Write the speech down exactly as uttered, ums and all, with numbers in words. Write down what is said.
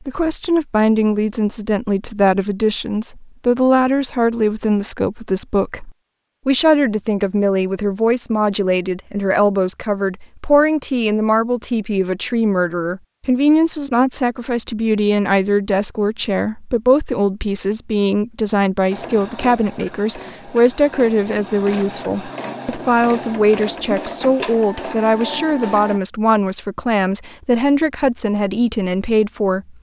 The question of binding leads incidentally to that of editions, though the latter is hardly within the scope of this book. We shuddered to think of Milly, with her voice modulated and her elbows covered, pouring tea in the marble teepee of a tree murderer. Convenience was not sacrificed to beauty in either desk or chair, but both the old pieces, being designed by skilled cabinet makers, were as decorative as they were useful, with files of waiters' checks so old that I was sure the bottomest one was for clams that Hendrik Hudson had eaten and paid for.